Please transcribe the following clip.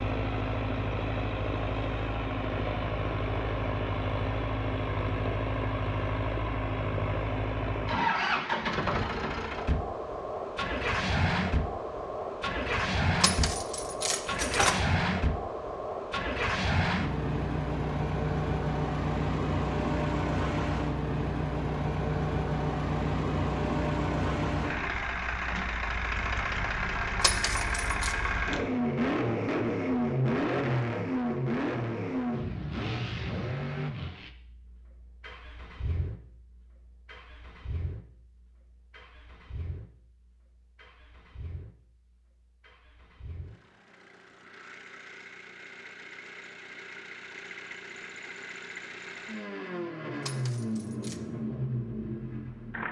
(no speech)